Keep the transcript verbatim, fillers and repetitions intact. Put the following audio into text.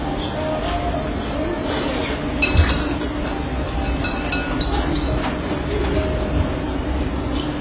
(no speech)